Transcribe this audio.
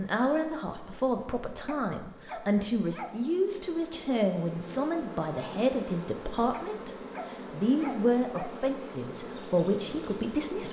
an hour-and-a-half before the proper time, and to refuse to return when summoned by the head of his department, these were offences for which he could be dismissed